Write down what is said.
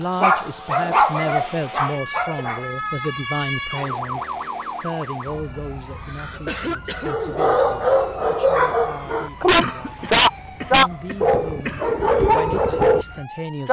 Life is perhaps never felt more strongly as a divine presence, stirring all those innocuous sensibilities which now are weakened in life. In these moments, when it instantaneously